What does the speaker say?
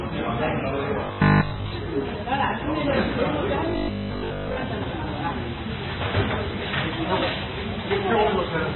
(no speech)